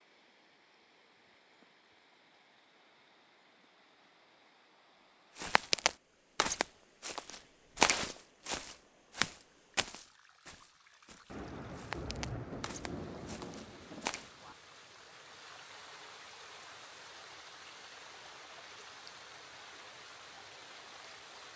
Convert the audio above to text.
(no speech)